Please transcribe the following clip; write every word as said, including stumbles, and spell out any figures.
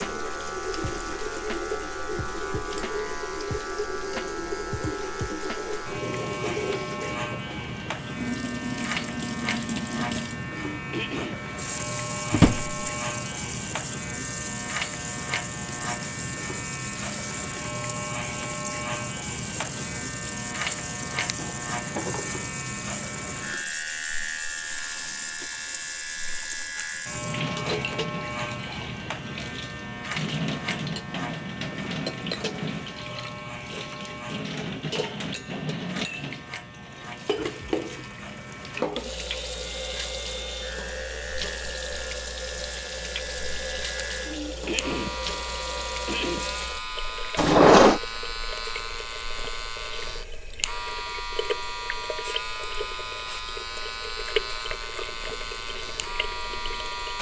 (no speech)